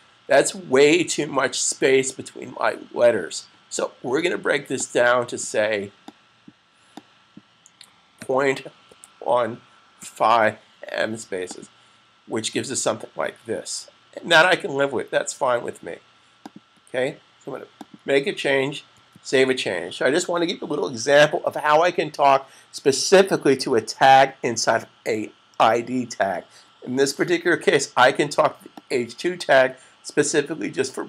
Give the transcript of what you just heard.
That's way too much space between my letters. So we're going to break this down to say 0.15 M spaces, which gives us something like this. And that I can live with. That's fine with me. Okay, so I'm going to make a change, save a change. So I just want to give a little example of how I can talk specifically to a tag inside of a ID tag. In this particular case, I can talk to the H2 tag specifically just for